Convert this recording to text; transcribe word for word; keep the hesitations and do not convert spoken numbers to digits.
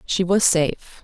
She was safe.